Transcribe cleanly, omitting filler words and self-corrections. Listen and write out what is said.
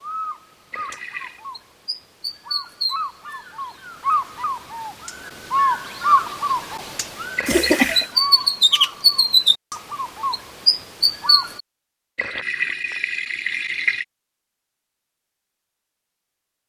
(no speech)